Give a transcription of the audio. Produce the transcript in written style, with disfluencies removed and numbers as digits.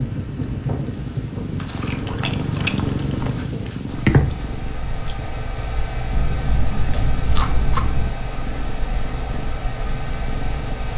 (no speech)